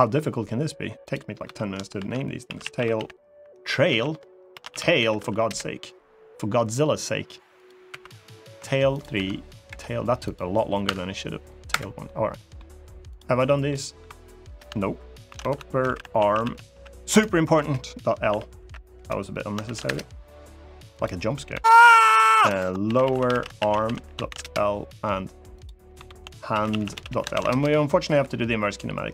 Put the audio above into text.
How difficult can this be? It takes me like 10 minutes to name these things. Tail. Trail? Tail, for God's sake. For Godzilla's sake. Tail 3. Tail. That took a lot longer than it should have. Tail 1. Alright. Have I done these? Nope. Upper arm. Super important. .L. That was a bit unnecessary. Like a jump scare. Lower arm. .L and hand.L. And we unfortunately have to do the emerge kinematic